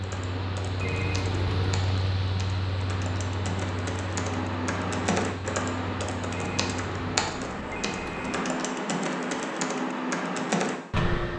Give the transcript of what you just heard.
(no speech)